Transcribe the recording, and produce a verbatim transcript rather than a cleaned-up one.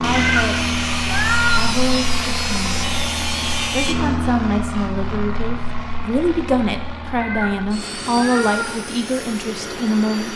Does it not sound nice and alliterative? Really begun it, cried Diana, all alight with eager interest in a moment.